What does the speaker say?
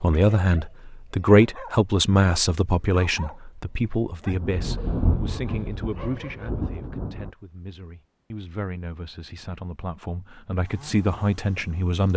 On the other hand, the great, helpless mass of the population, the people of the abyss, was sinking into a brutish apathy of content with misery. He was very nervous as he sat on the platform, and I could see the high tension he was under.